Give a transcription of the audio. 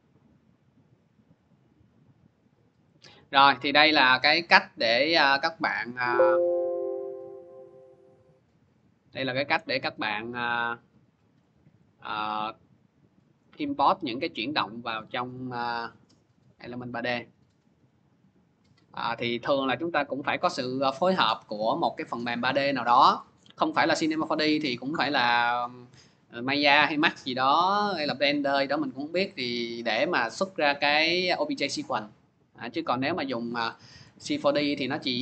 Rồi thì đây là cái cách để các bạn import những cái chuyển động vào trong Element 3D. Thì thường là chúng ta cũng phải có sự phối hợp của một cái phần mềm 3D nào đó, không phải là Cinema 4D thì cũng phải là Maya hay Max gì đó, hay là Blender gì đó mình cũng không biết, thì để mà xuất ra cái OBJ sequence. Chứ còn nếu mà dùng C4D thì nó chỉ